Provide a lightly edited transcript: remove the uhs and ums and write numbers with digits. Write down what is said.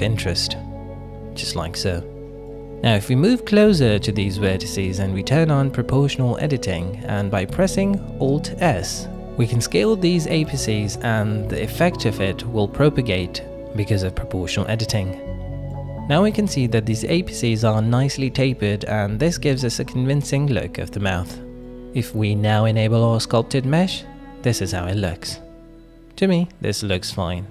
interest, just like so. Now if we move closer to these vertices and we turn on proportional editing, and by pressing Alt-S, we can scale these apices and the effect of it will propagate because of proportional editing. Now we can see that these apices are nicely tapered, and this gives us a convincing look of the mouth. If we now enable our sculpted mesh, this is how it looks. To me, this looks fine.